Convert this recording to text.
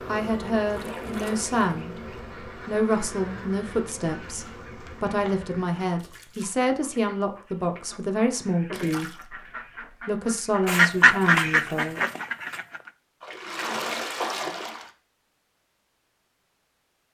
I had heard no sound, no rustle, no footsteps, but I lifted my head. He said as he unlocked the box with a very small key, "Look as solemn as you can, you fellow."